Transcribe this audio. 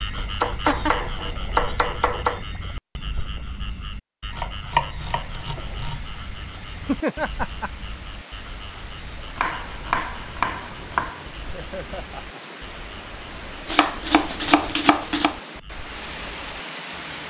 (no speech)